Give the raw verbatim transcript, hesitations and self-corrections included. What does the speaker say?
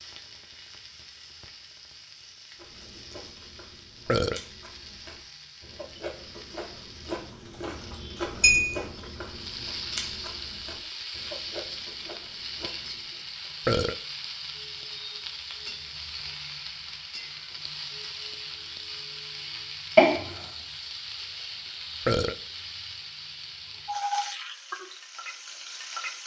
(no speech)